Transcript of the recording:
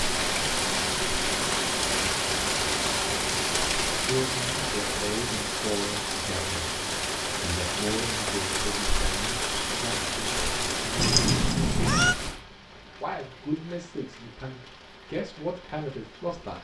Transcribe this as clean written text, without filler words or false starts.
Children were played in forest together, and the boy and the Wow, goodness sakes, you can guess what kind of a frost that